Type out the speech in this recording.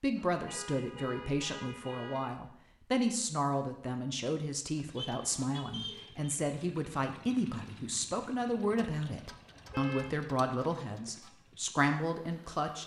Big Brother stood it very patiently for a while. Then he snarled at them and showed his teeth without smiling, and said he would fight anybody who spoke another word about it. And with their broad little heads, scrambled and clutched